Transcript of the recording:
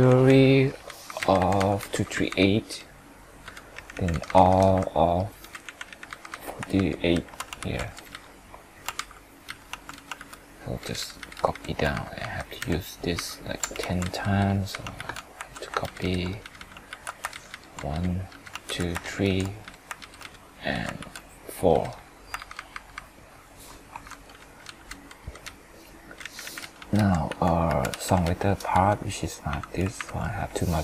theory of 238, then all of 48 here. So just copy down. I have to use this like 10 times. So I have to copy 1, 2, 3, and 4. Now our songwriter part, which is not this, so I have to